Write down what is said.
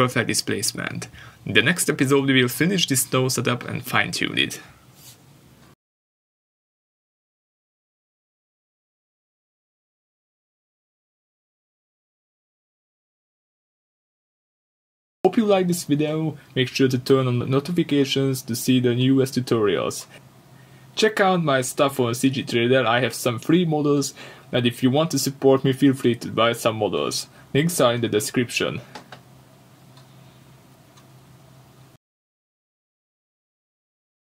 perfect displacement. In the next episode we will finish this snow setup and fine-tune it. Hope you like this video, make sure to turn on the notifications to see the newest tutorials. Check out my stuff on CG Trader, I have some free models, and if you want to support me, feel free to buy some models. Links are in the description.